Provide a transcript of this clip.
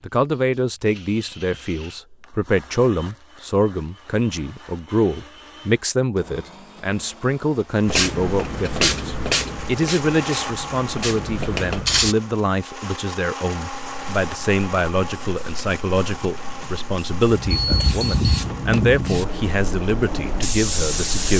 The cultivators take these to their fields, prepare cholam, sorghum, kanji, or gruel, mix them with it, and sprinkle the kanji over their fields. It is a religious responsibility for them to live the life which is their own, by the same biological and psychological responsibilities as woman, and therefore he has the liberty to give her the security